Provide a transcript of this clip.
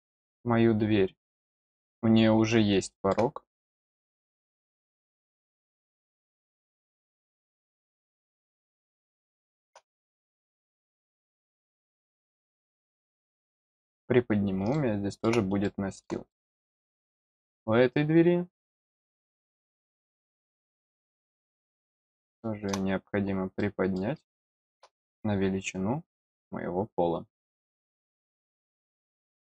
мою дверь. У нее уже есть порог. Приподниму, у меня здесь тоже будет настил. У этой двери тоже необходимо приподнять на величину моего пола.